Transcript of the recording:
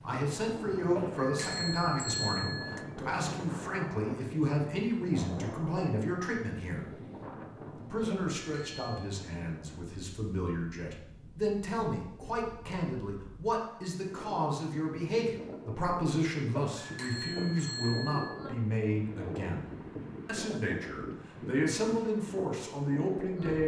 I have sent for you for the second time this morning to ask you frankly if you have any reason to complain of your treatment here. The prisoner stretched out his hands with his familiar gesture. Then tell me, quite candidly, what is the cause of your behavior? The proposition thus refused will not be made again. As in nature, they assembled in force on the opening day